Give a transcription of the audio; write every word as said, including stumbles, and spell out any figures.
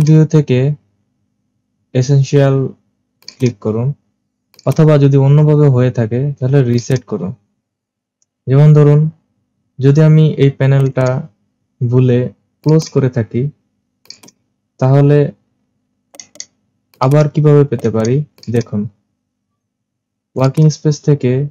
View থেকে essential click করুন, অথবা যদি অন্যভাবে হয়ে থাকে তাহলে রিসেট করুন। যেমন ধরুন যদি আমি এই প্যানেলটা ভুলে ক্লোজ করে থাকি তাহলে আবার কিভাবে পেতে পারি দেখুন। ওয়ার্কিং স্পেস থেকে